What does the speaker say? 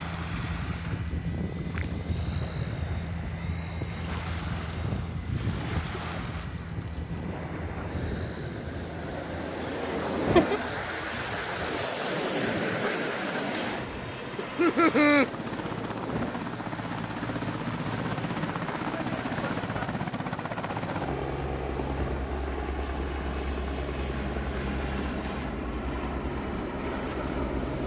(no speech)